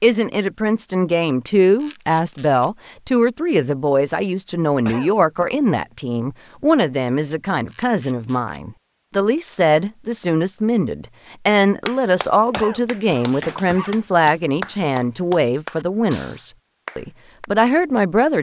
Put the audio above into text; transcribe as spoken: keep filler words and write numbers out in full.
Isn't it a Princeton game, too? Asked Belle. Two or three of the boys I used to know in New York are in that team. One of them is a kind of cousin of mine. The least said, the soonest mended. And let us all go to the game with a crimson flag in each hand to wave for the winners. But I heard my brother